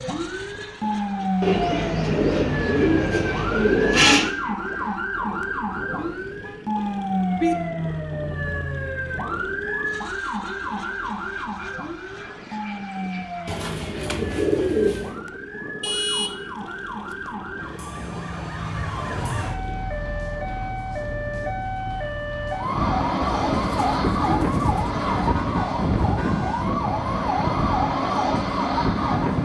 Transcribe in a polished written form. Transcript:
(no speech)